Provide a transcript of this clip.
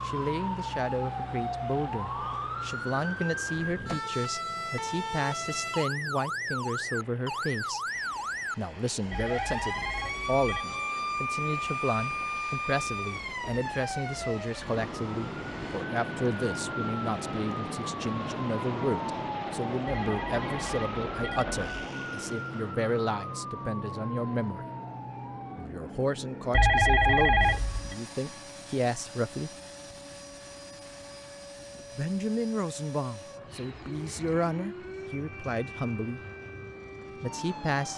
She lay in the shadow of a great boulder. Chevlon could not see her features, but he passed his thin, white fingers over her face. "Now listen very attentively, all of you," continued Chevlon impressively and addressing the soldiers collectively, "for after this we may not be able to exchange another word, so remember every syllable I utter, as if your very lives depended on your memory. Will your horse and cart be safe alone here, do you think?" he asked roughly. "Benjamin Rosenbaum, so it please your honor," he replied humbly. But he passed